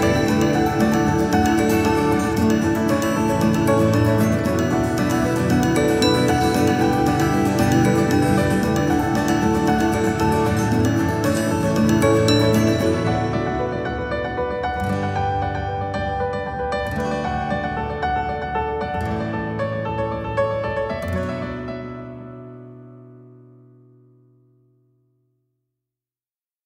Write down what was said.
(no speech)